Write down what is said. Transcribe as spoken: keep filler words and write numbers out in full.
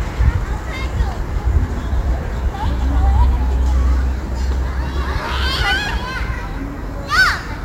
(no speech)